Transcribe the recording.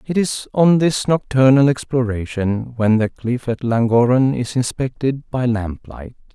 It is on this nocturnal exploration when the cliff at Llangorren is inspected by lamplight.